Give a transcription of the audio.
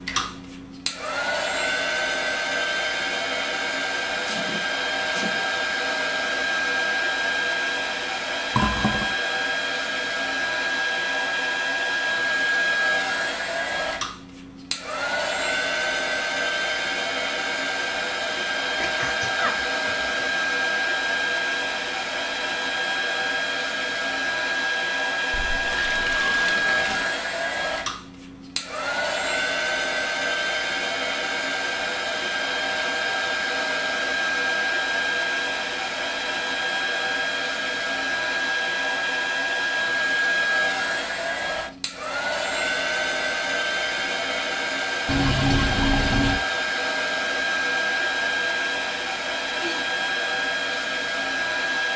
(no speech)